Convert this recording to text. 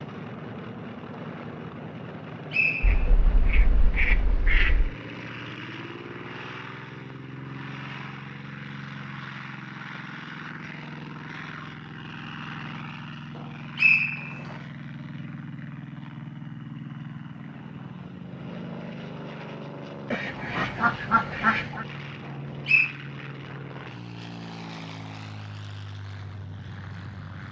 (no speech)